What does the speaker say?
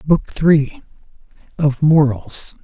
Book 3 of Morals.